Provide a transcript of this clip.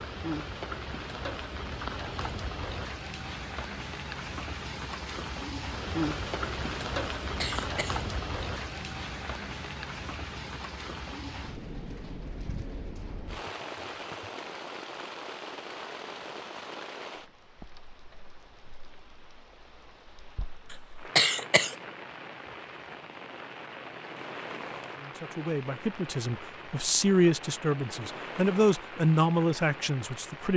Such a way by hypnotism of serious disturbances and of those anomalous actions which the critics